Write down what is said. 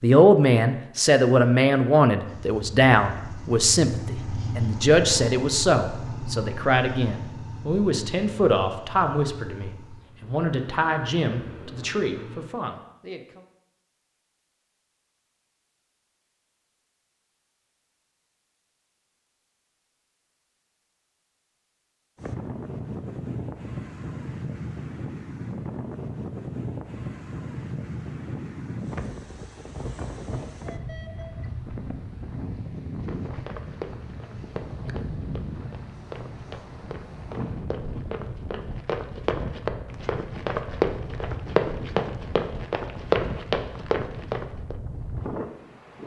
The old man said that what a man wanted that was down was sympathy, and the judge said it was so. So they cried again. When we was 10 foot off, Tom whispered to me and wanted to tie Jim to the tree for fun. They had come